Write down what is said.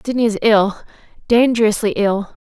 Sydney is ill. Dangerously ill.